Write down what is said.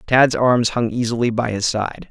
Tad's arms hung easily by his side.